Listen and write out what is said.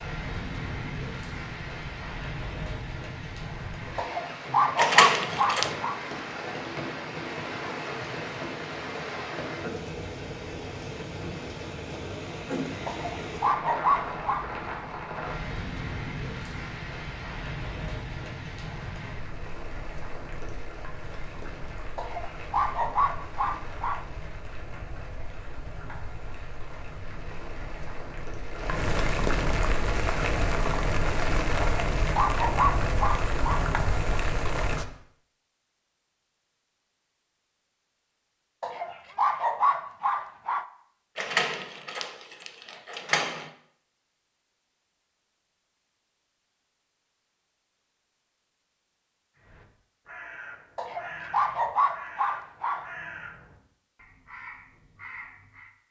(no speech)